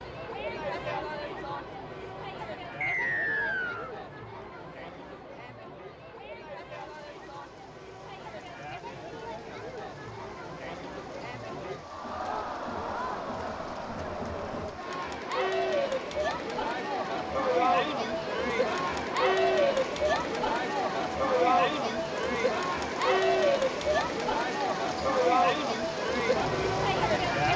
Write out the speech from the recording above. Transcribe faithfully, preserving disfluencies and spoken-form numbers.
Ja.